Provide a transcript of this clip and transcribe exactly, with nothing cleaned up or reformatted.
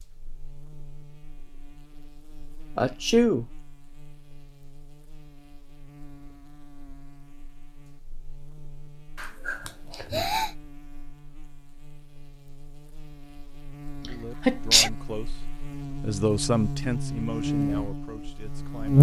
Achoo! Lips drawn close, as though some tense emotion now approached its climax.